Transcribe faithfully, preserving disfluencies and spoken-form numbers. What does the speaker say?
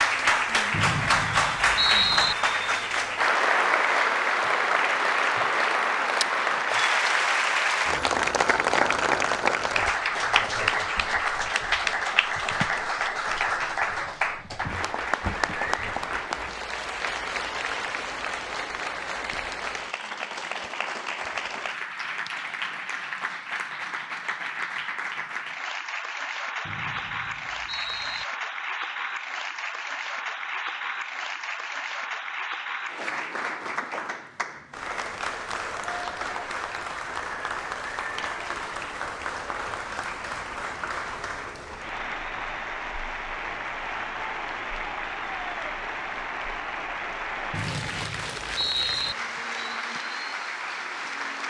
(no speech)